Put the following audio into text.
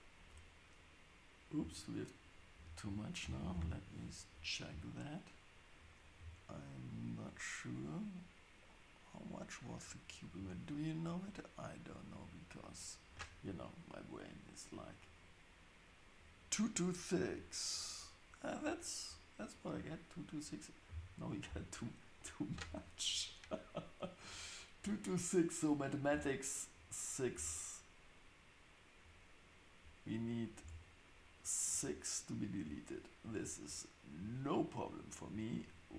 Oops, we have too much now. Let me check that. I'm not sure how much was the cube limit. Do you know it? I don't know, because, you know, my brain is like 226. That's what I get. 226. No, we get too much. 226. So mathematics 6. We need 6 to be deleted. This is no problem for me.